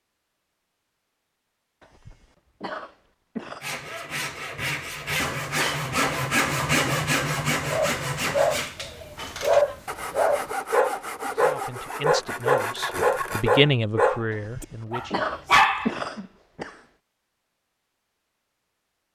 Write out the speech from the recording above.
Instant Notice, the beginning of a career in which he